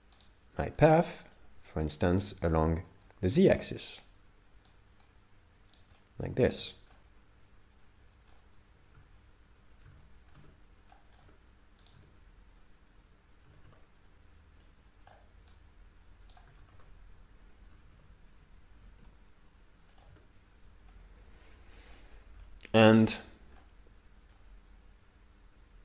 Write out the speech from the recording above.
my path, for instance, along the z-axis, like this. And